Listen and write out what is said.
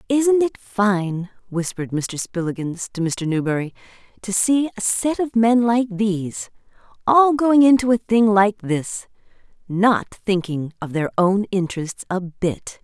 "Isn't it fine," whispered Mr. Spillikins to Mr. Newberry, "to see a set of men like these, all going into a thing like this, not thinking of their own interests a bit?"